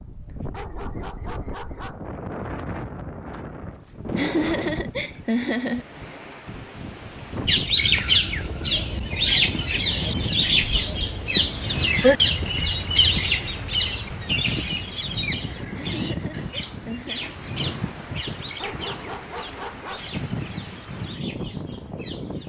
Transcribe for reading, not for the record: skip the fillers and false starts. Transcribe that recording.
(no speech)